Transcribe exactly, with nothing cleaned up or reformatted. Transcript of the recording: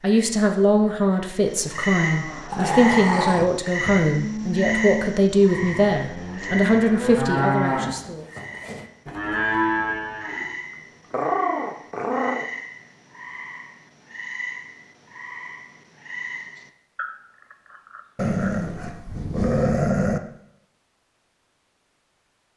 I used to have long, hard fits of crying, of thinking that I ought to go home, and yet what could they do with me there? And a hundred and fifty other anxious thoughts.